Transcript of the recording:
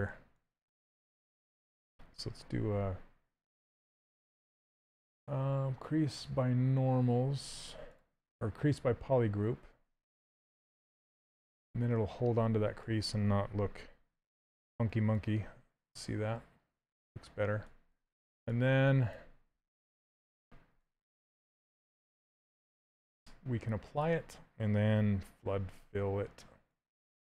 So let's do crease by normals, or crease by polygroup. And then it'll hold on to that crease and not look funky monkey. See that? Looks better. And then we can apply it and then flood fill it